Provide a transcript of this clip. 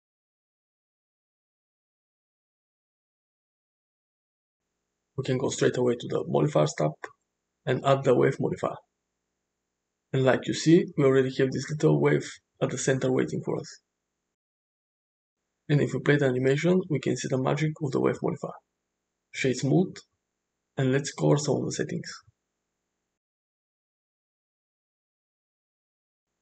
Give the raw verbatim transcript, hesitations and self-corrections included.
we can go straight away to the modifiers tab and add the wave modifier. And like you see, we already have this little wave at the center waiting for us. And if we play the animation, we can see the magic of the wave modifier. Shade smooth, and let's cover some of the settings.